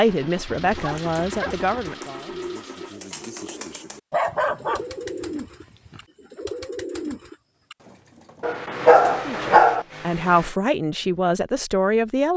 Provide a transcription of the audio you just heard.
delighted Miss Rebecca was at the government ball. And how frightened she was at the story of the elephant.